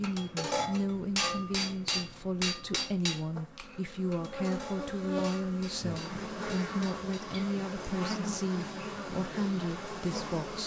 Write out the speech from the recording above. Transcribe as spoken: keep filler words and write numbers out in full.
You need no inconvenience or folly to anyone if you are careful to rely on yourself and not let any other person see or handle this box.